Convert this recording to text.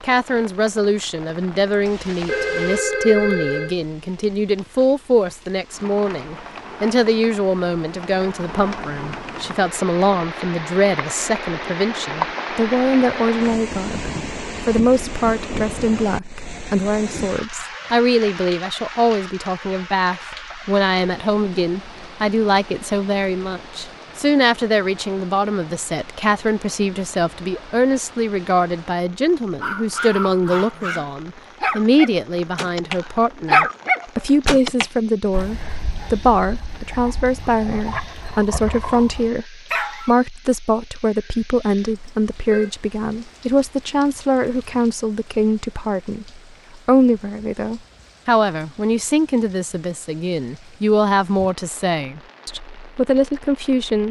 Catherine's resolution of endeavouring to meet Miss Tilney again continued in full force the next morning, until the usual moment of going to the pump room. She felt some alarm from the dread of a second prevention. They were in their ordinary garb, for the most part dressed in black and wearing swords. I really believe I shall always be talking of Bath when I am at home again. I do like it so very much. Soon after their reaching the bottom of the set, Catherine perceived herself to be earnestly regarded by a gentleman who stood among the lookers-on, immediately behind her partner. A few paces from the door, the bar, a transverse barrier, and a sort of frontier, marked the spot where the people ended and the peerage began. It was the Chancellor who counselled the king to pardon. Only rarely, though. However, when you sink into this abyss again, you will have more to say. With a little confusion,